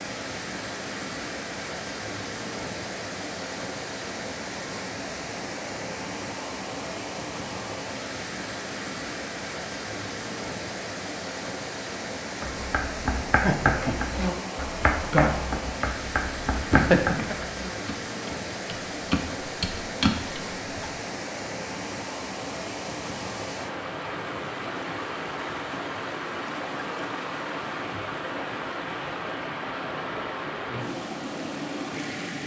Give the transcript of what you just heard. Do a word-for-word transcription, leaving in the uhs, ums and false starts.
(no speech)